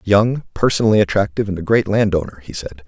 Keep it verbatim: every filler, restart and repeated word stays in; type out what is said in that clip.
Young, personally attractive, and a great landowner, he said.